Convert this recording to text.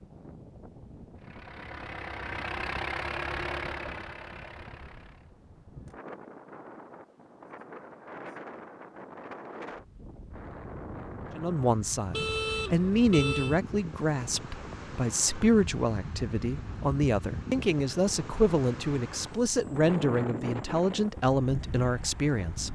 On one side, and meaning directly grasped by spiritual activity on the other. Thinking is thus equivalent to an explicit rendering of the intelligent element in our experience.